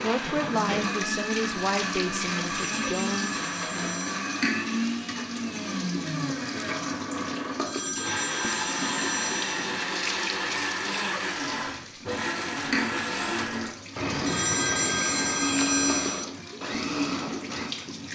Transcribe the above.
Northward lies Yosemite's wide basin with its domes,